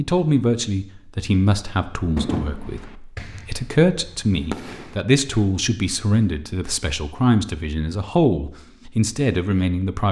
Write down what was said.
He told me virtually that he must have tools to work with. It occurred to me that this tool should be surrendered to the Special Crimes Division as a whole, instead of remaining the